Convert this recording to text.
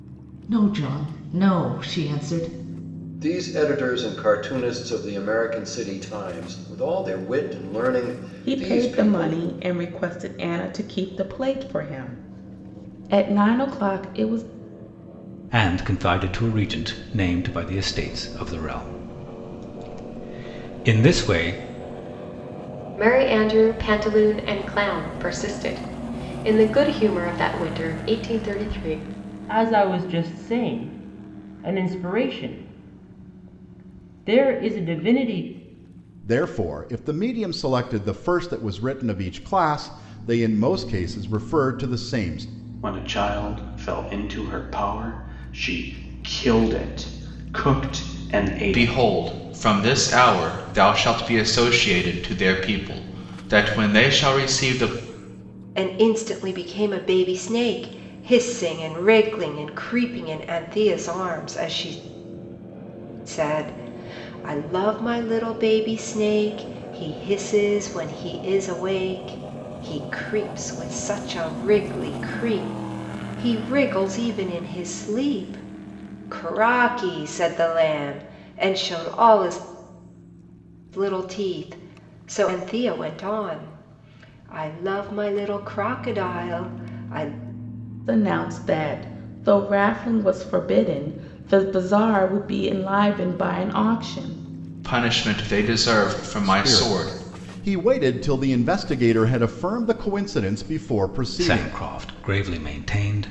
"No, John, no," she answered. These editors and cartoonists of the American City Times, with all their wit and learning... He paid the money and requested Anna to keep the plate for him. At 9 o'clock it was... and confided to a regent named by the estates of the realm. In this way, Merry Andrew, Pantaloon, and Clown persisted, in the good humor of that winter of 1833. As I was just saying, an inspiration. There is a divinity. Therefore, if the medium selected the first that was written of each class, they in most cases referred to the same. When a child fell into her power, she killed it, cooked, and ate. Behold, from this hour thou shalt be associated to their people, that when they shall receive the... and instantly became a baby snake, hissing and wriggling and creeping in Anthea's arms as she said, "I love my little baby snake. He hisses when he is awake. He creeps with such a wriggly creep. He wriggles even in his sleep." "Crocky," said the lamb, and showed all his little teeth. So Anthea went on, "I love my little crocodile. I announced that, though raffling was forbidden, the bazaar would be enlivened by an auction. Punishment they deserve from my sword. He waited till the investigator had affirmed the coincidence before proceeding. Sancroft gravely maintained